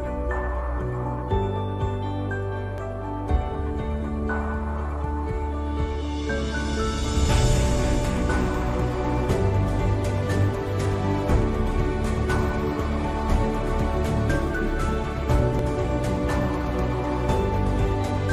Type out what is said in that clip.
(no speech)